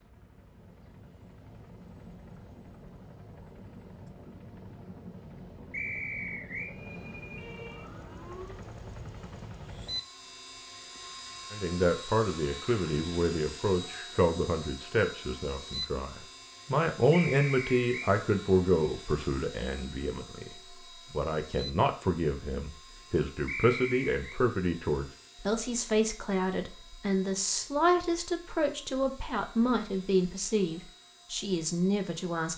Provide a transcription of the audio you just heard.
That part of the acclivity where the approach called the 100 Steps is now contrived. My own enmity I could forego, pursued Anne vehemently, but I cannot forgive him his duplicity and perfidy towards... Elsie's face clouded, and the slightest approach to a pout might have been perceived. She is never to ask